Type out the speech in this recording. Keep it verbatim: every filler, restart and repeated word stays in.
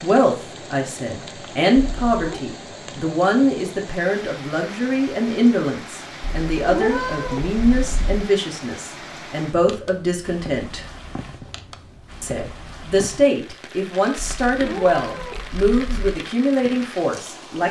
Wealth, I said, and poverty. The one is the parent of luxury and indolence, and the other of meanness and viciousness, and both of discontent. Said, the state, if once started well, moves with accumulating force, like